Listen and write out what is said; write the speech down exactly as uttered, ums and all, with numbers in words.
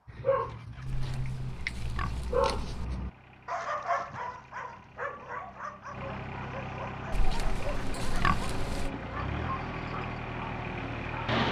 (no speech)